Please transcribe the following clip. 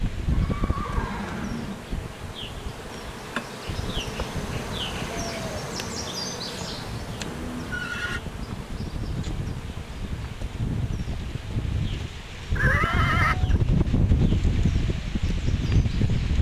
(no speech)